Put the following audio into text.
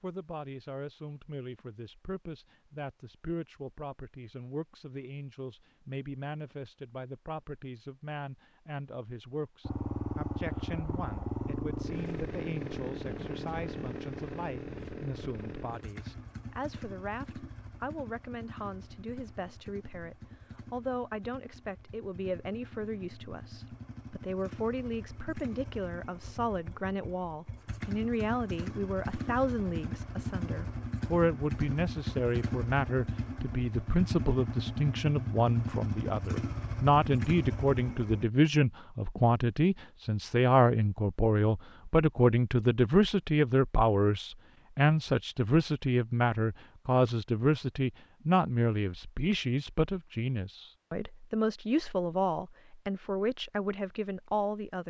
For the bodies are assumed merely for this purpose, that the spiritual properties and works of the angels may be manifested by the properties of man and of his works. Objection 1. It would seem that the angels exercise functions of life in assumed bodies. As for the raft, I will recommend Hans to do his best to repair it, although I don't expect it will be of any further use to us. But they were 40 leagues perpendicular of solid granite wall, and in reality we were 1,000 leagues asunder. For it would be necessary for matter to be the principle of distinction of one from the other, not indeed according to the division of quantity, since they are incorporeal, but according to the diversity of their powers. And such diversity of matter causes diversity not merely of species, but of genus. The most useful of all, and for which I would have given all the others.